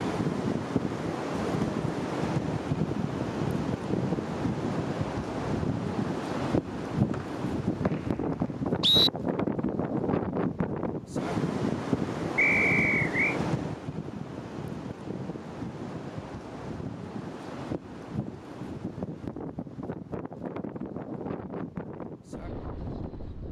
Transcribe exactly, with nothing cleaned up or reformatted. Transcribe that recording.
(no speech)